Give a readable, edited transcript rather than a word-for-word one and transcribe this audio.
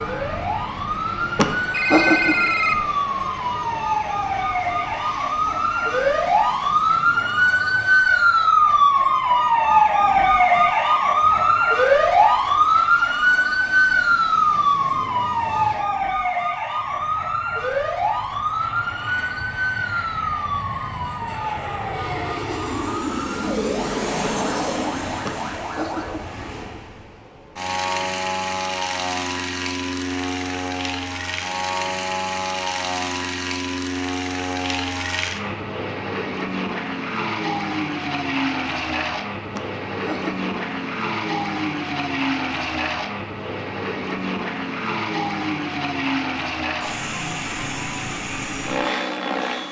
(no speech)